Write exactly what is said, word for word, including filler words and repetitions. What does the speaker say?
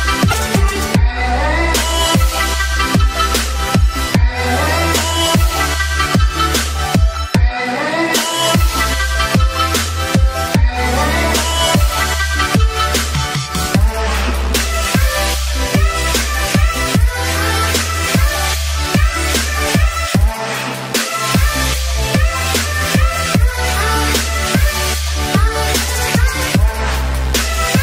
(no speech)